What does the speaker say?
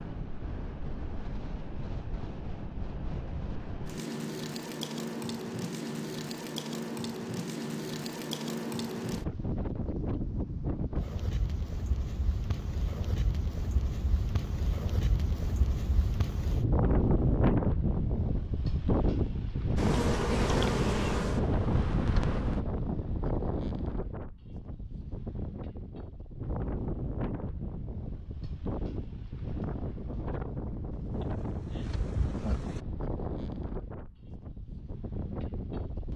(no speech)